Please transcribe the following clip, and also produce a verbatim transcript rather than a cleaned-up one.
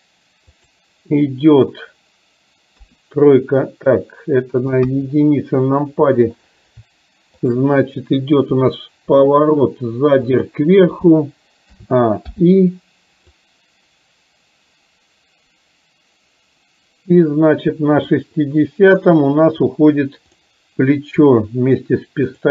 идет тройка. Так, это на единице нампаде. Значит, идет у нас поворот сзади кверху. А, и... И, значит, на шестидесятом у нас уходит плечо вместе с пистолетом.